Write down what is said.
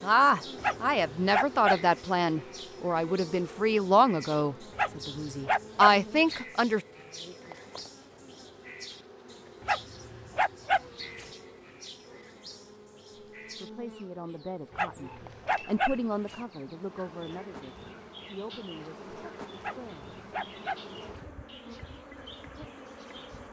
Ah, I have never thought of that plan, or I would have been free long ago, said the Woozy. I think under... Replacing it on the bed of cotton, and putting on the cover to look over another bit. The opening was perfectly square.